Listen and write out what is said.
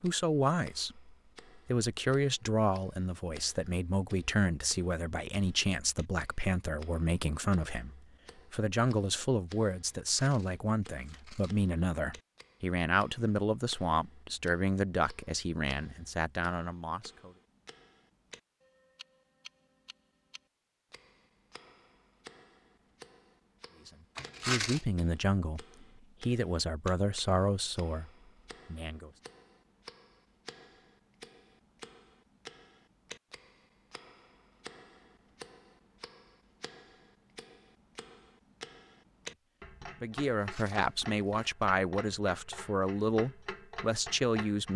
Who's so wise?" There was a curious drawl in the voice that made Mowgli turn to see whether by any chance the Black Panther were making fun of him. For the jungle is full of words that sound like one thing, but mean another. He ran out to the middle of the swamp, disturbing the duck as he ran, and sat down on a moss-coated... He was weeping in the jungle, he that was our brother sorrows sore. Man goes... Bagheera, perhaps, may watch by what is left for a little, lest Chil use